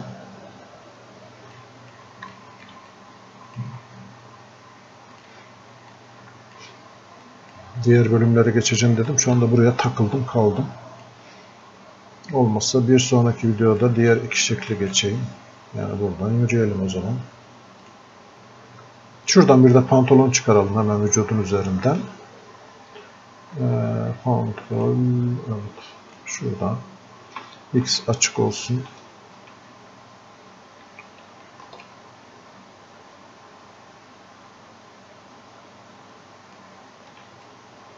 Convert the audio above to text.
Diğer bölümlere geçeceğim dedim. Şu anda buraya takıldım kaldım. Olmazsa bir sonraki videoda diğer iki şekli geçeyim. Yani buradan yürüyelim o zaman. Şuradan bir de pantolon çıkaralım hemen vücudun üzerinden. Pantolon, evet. Şuradan X açık olsun.